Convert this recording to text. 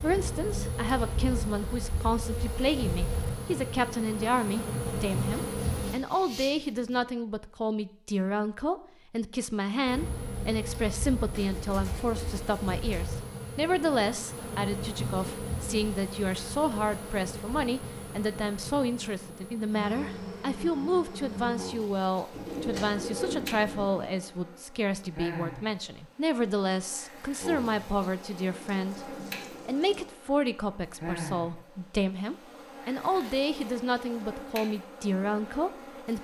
For instance, I have a kinsman who is constantly plaguing me. He's a captain in the army, damn him, and all day he does nothing but call me dear uncle and kiss my hand and express sympathy until I'm forced to stop my ears. Nevertheless, added Chichikov, seeing that you are so hard-pressed for money and that I'm so interested in the matter, I feel moved to advance you such a trifle as would scarcely be worth mentioning. Nevertheless, consider my poverty, dear friend, and make it 40 kopecks per soul, damn him, and all day he does nothing but call me dear uncle